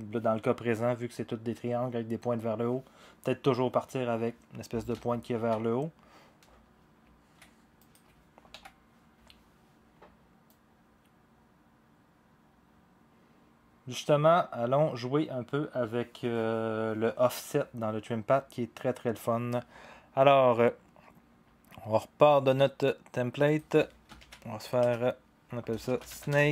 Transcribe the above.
Là, dans le cas présent, vu que c'est tous des triangles avec des pointes vers le haut, peut-être toujours partir avec une espèce de pointe qui est vers le haut. Justement, allons jouer un peu avec le offset dans le trim pad qui est très très le fun. Alors, on repart de notre template. On va se faire, on appelle ça Snake.